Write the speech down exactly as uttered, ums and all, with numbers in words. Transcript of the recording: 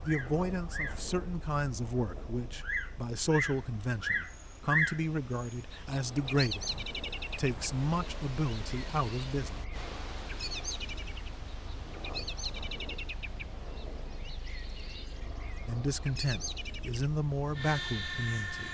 The avoidance of certain kinds of work which, by social convention, come to be regarded as degrading, takes much ability out of business. And discontent is in the more backward community.